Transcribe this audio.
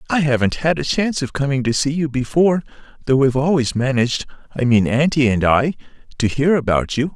I haven't had a chance of coming to see you before, though we've always managed, Auntie and I, to hear about you.